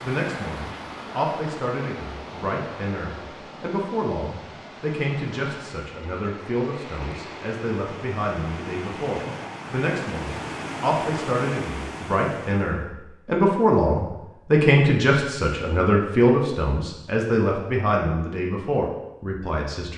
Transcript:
The next morning, off they started again, bright and early, and before long, they came to just such another field of stones as they left behind them the day before. The next morning, off they started again, bright and early, and before long, they came to just such another field of stones as they left behind them the day before, replied Sister